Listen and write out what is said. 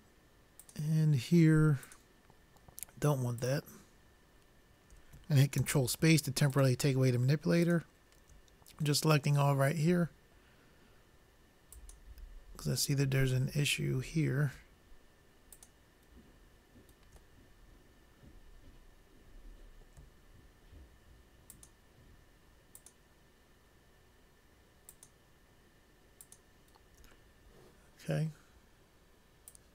And here, don't want that. And hit Control Space to temporarily take away the manipulator. Just selecting all right here. Because I see that there's an issue here. Okay.